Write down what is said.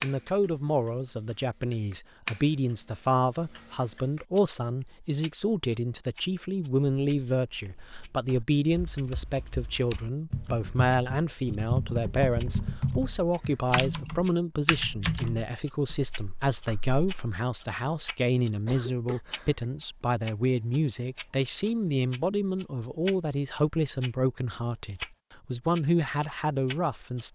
In the code of morals of the Japanese, obedience to father, husband, or son is exalted into the chiefly womanly virtue, but the obedience and respect of children, both male and female, to their parents also occupies a prominent position in their ethical system. As they go from house to house gaining a miserable pittance by their weird music, they seem the embodiment of all that is hopeless and broken-hearted. Was one who had had a rough and